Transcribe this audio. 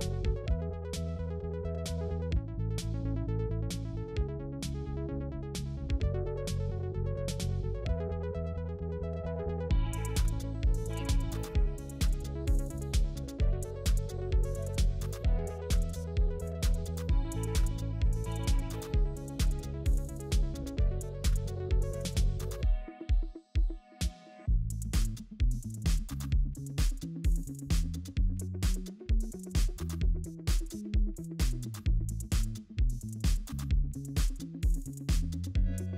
(no speech)